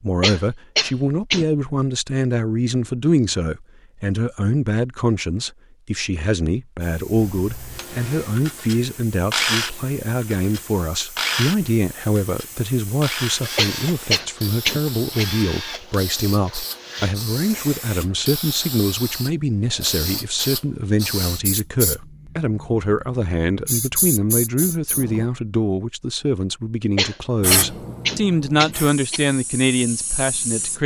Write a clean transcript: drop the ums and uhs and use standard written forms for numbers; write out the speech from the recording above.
Moreover, she will not be able to understand our reason for doing so, and her own bad conscience, if she has any, bad or good, and her own fears and doubts will play our game for us. The idea, however, that his wife was suffering ill effects from her terrible ordeal braced him up. I have arranged with Adam certain signals which may be necessary if certain eventualities occur. Adam caught her other hand, and between them they drew her through the outer door which the servants were beginning to close. Seemed not to understand the Canadian's passionate